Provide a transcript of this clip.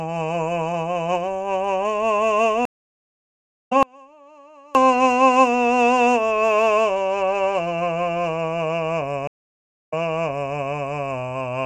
(no speech)